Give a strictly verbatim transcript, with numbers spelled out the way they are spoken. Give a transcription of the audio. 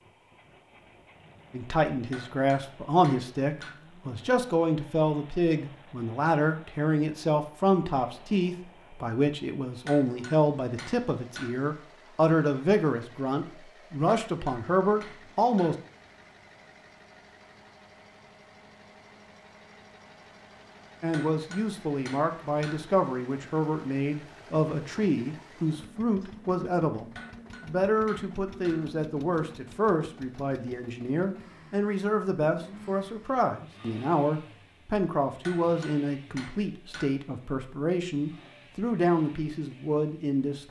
He tightened his grasp on his stick, was just going to fell the pig when the latter, tearing itself from Top's teeth, by which it was only held by the tip of its ear, uttered a vigorous grunt, rushed upon Herbert, almost and was usefully marked by a discovery which Herbert made of a tree whose fruit was edible. "Better to put things at the worst at first," replied the engineer, "and reserve the best for a surprise." In an hour, Pencroft, who was in a complete state of perspiration, threw down the pieces of wood in disgust.